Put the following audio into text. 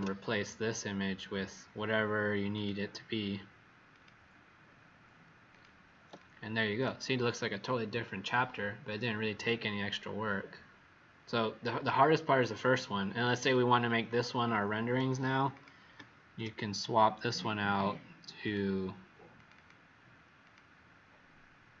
replace this image with whatever you need it to be. And there you go. See, it looks like a totally different chapter, but it didn't really take any extra work. So the hardest part is the first one. And let's say we want to make this one our renderings now. You can swap this one out to